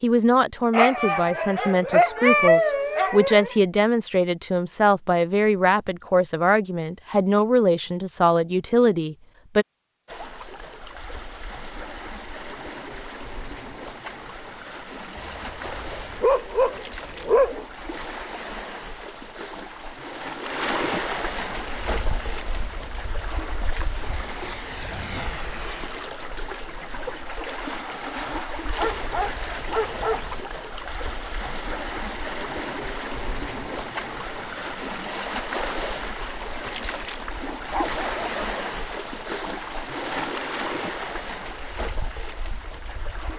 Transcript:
He was not tormented by sentimental scruples, which, as he had demonstrated to himself by a very rapid course of argument, had no relation to solid utility, but